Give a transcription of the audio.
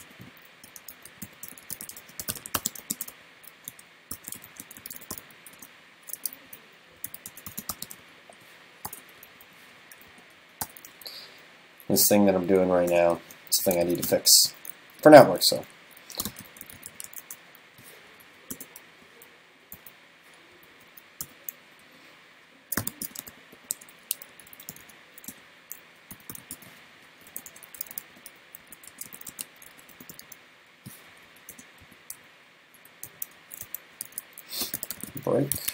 This thing that I'm doing right now, it's a thing I need to fix for network, so. Break.